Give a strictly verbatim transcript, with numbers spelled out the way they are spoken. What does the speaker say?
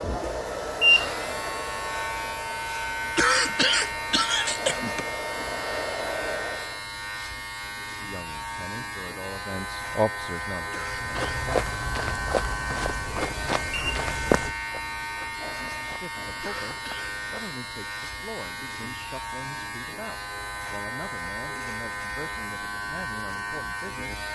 Young lieutenants or at all events officers, no. Stiff as a poker, suddenly takes the floor and begins shuffling his feet about, while another man, even though conversing with a companion on important business,